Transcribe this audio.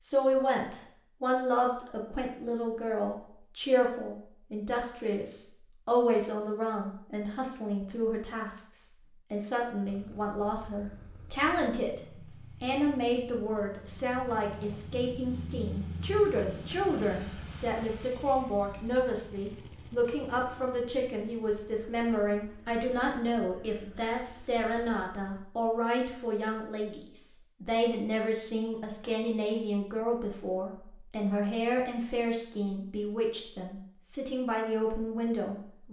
So it went. One loved a quaint little girl, cheerful, industrious, always on the run, and hustling through her tasks, and suddenly one lost her. Talented! Anna made the word sound like escaping steam. "Children, children," said Mr. Kronborg nervously, looking up from the chicken he was dismembering. "I do not know if that's serenata or rite for young ladies." They had never seen a Scandinavian girl before, and her hair and fair skin bewitched them. Sitting by the open window,